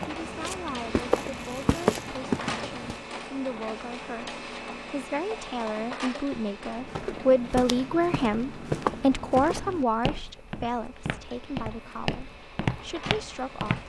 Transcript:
It is not liable to the vulgar post-action from the vulgar hurt. His very tailor and bootmaker would beleaguer him, and coarse unwashed bailiffs taken by the collar, should he struck off